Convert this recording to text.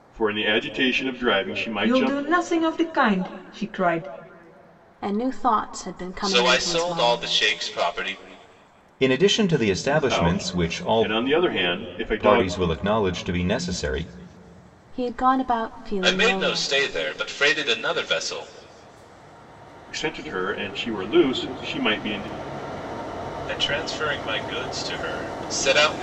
for in the agitation of driving she might jump... You'll do nothing of the kind, she cried. And new thoughts had been coming into his mind. So I sold all the Sheikh's property. In addition to the establishments which all and on the other hand, if a parties will acknowledge to be necessary, he had gone about feeling I made no stay there, but freighted another vessel. Accented her, and she were loose, she might be in... And transferring my goods to her, set out